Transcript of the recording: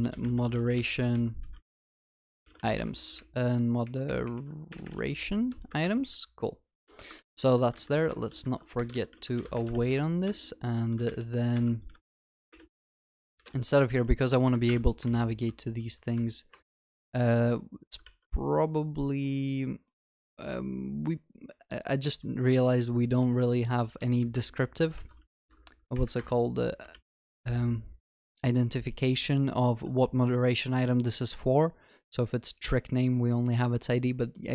moderation items and moderation items. Cool. So that's there. Let's not forget to await on this, and then instead of here, because I want to be able to navigate to these things, it's probably I just realized we don't really have any descriptive, what's it called, identification of what moderation item this is for. So if it's trick name, we only have its ID, but